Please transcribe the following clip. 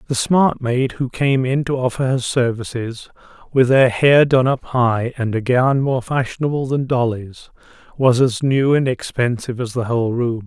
The smart maid who came in to offer her services, with her hair done up high and a gown more fashionable than Dolly's, was as new and expensive as the whole room.